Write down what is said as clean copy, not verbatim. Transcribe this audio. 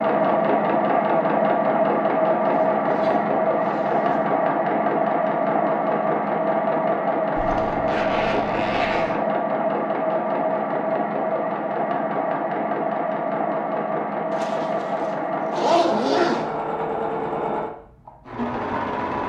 (no speech)